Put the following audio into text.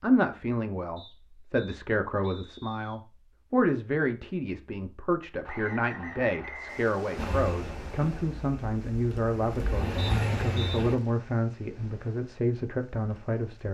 "I'm not feeling well," said the Scarecrow with a smile, "for it is very tedious being perched up here night and day to scare away crows." "Come through sometimes and use our lavatory, because it's a little more fancy and because it saves a trip down a flight of stairs."